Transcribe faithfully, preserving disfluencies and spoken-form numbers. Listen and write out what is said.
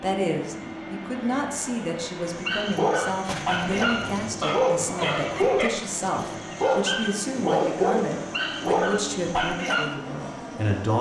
That is, you could not see that she was becoming soft and very faster inside that fictitious self, which we assume like a garment with which to appear before the world. And a dog